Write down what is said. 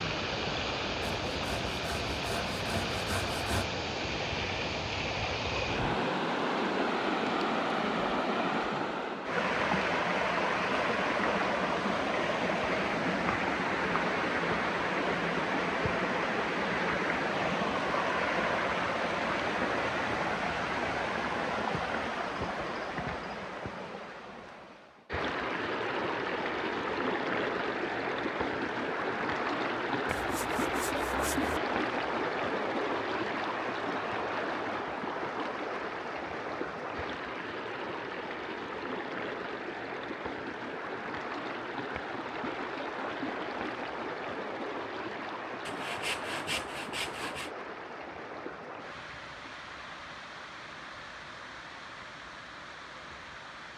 (no speech)